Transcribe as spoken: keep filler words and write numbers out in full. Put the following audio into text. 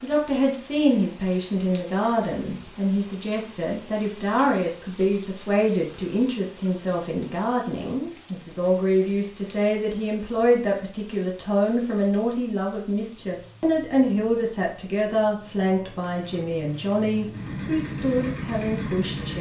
The doctor had seen his patient in the garden, and he suggested that if Darius could be persuaded to interest himself in gardening Missus Orgreave used to say that he employed that particular tone from a naughty love of mischief. Janet and Hilda sat together, flanked by Jimmie and Johnnie, who stood, having pushed chairs.